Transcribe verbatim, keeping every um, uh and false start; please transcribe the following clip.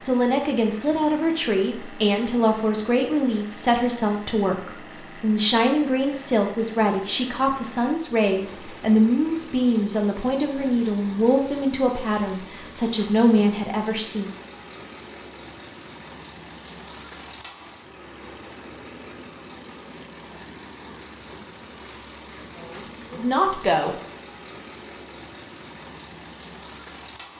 So Lineik again slid out of her tree, and, to Laufer's great relief, set herself to work. When the shining green silk was ready she caught the sun's rays and the moon's beams on the point of her needle and wove them into a pattern such as no man had ever seen. Not go.